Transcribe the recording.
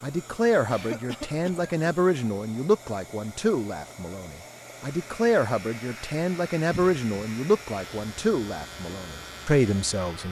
"I declare, Hubbard, you're tanned like an aboriginal, and you look like one too," laughed Maloney. "I declare, Hubbard, you're tanned like an aboriginal, and you look like one too," laughed Maloney. Prayed themselves